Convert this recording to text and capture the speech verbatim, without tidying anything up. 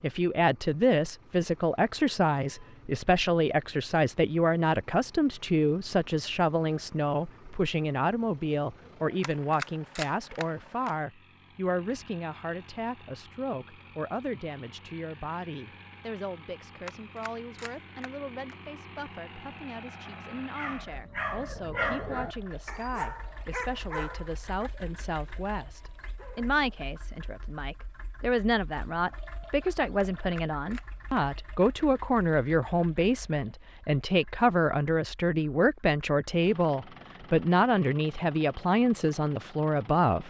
If you add to this physical exercise, especially exercise that you are not accustomed to, such as shoveling snow, pushing an automobile, or even walking fast or far, you are risking a heart attack, a stroke, or other damage to your body. There's old Bix cursing for all he was worth, and a little red-faced buffer puffing out his cheeks in an armchair. Also, keep watching the sky, especially to the south and southwest. In my case, interrupted Mike, there was none of that rot. Bickerstadt wasn't putting it on. But go to a corner of your home basement and take cover under a sturdy workbench or table, but not underneath heavy appliances on the floor above.